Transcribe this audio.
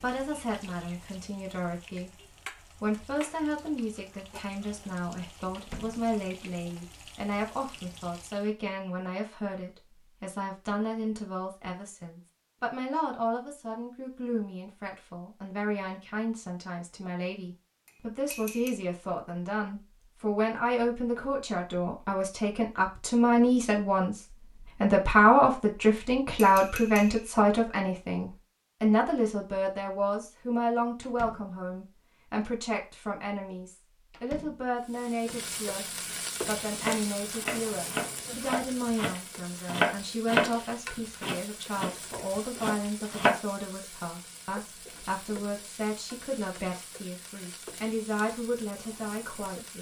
But as I said, madam, continued Dorothy, when first I heard the music that came just now, I thought it was my late lady, and I have often thought so again when I have heard it, as I have done at intervals ever since. But my lord all of a sudden grew gloomy and fretful, and very unkind sometimes to my lady. But this was easier thought than done, for when I opened the courtyard door, I was taken up to my knees at once, and the power of the drifting cloud prevented sight of anything. Another little bird there was, whom I longed to welcome home, and protect from enemies. A little bird no native to us, but an animated hero. She died in my arms, mademoiselle, and she went off as peacefully as a child, for all the violence of the disorder was past. But afterwards said she could not bear to see her free, and desired we would let her die quietly.